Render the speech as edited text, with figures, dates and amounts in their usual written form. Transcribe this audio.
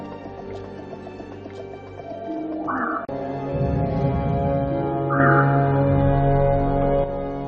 (no speech)